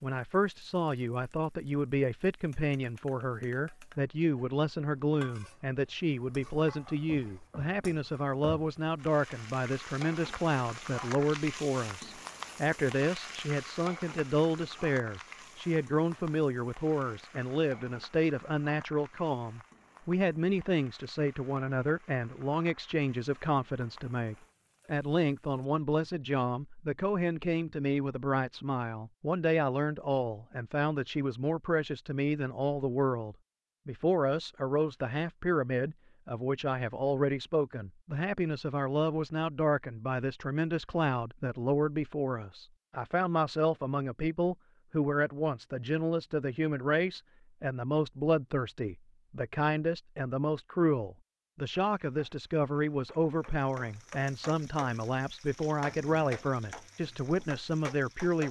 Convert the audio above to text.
When I first saw you, I thought that you would be a fit companion for her here, that you would lessen her gloom, and that she would be pleasant to you. The happiness of our love was now darkened by this tremendous cloud that lowered before us. After this, she had sunk into dull despair. She had grown familiar with horrors, and lived in a state of unnatural calm. We had many things to say to one another, and long exchanges of confidence to make. At length, on one blessed jom, the Kohen came to me with a bright smile. One day I learned all, and found that she was more precious to me than all the world. Before us arose the half-pyramid, of which I have already spoken. The happiness of our love was now darkened by this tremendous cloud that lowered before us. I found myself among a people who were at once the gentlest of the human race and the most bloodthirsty, the kindest and the most cruel. The shock of this discovery was overpowering, and some time elapsed before I could rally from it. Just to witness some of their purely